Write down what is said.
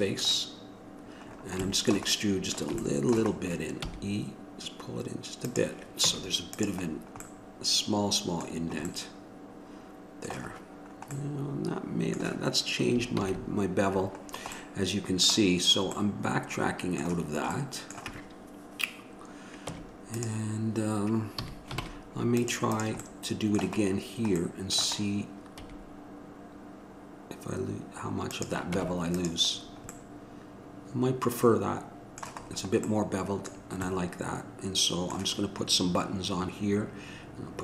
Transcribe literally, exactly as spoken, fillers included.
face. And I'm just going to extrude just a little, little bit in E. Just pull it in just a bit. So there's a bit of an, a small, small indent there. You know, that may, that, that's changed my, my bevel, as you can see. So I'm backtracking out of that. And um, I may try to do it again here and see if I lose, how much of that bevel I lose. I might prefer that. It's a bit more beveled and I like that. And so I'm just going to put some buttons on here.